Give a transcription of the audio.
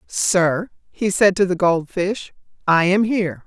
"Sir," he said to the goldfish, "I am here."